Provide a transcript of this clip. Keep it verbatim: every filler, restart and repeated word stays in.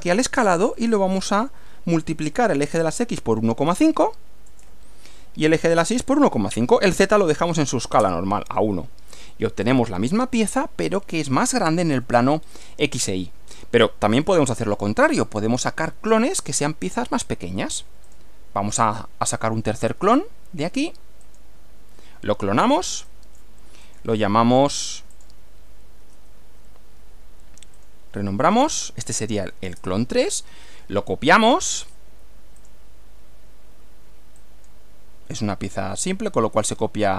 aquí al escalado y lo vamos a multiplicar el eje de las X por uno coma cinco y el eje de las Y por uno coma cinco. El Z lo dejamos en su escala normal, a uno. Y obtenemos la misma pieza, pero que es más grande en el plano X e Y. Pero también podemos hacer lo contrario, podemos sacar clones que sean piezas más pequeñas. Vamos a, a sacar un tercer clon de aquí. Lo clonamos. Lo llamamos... renombramos. Este sería el, el clon tres. Lo copiamos. Es una pieza simple, con lo cual se copia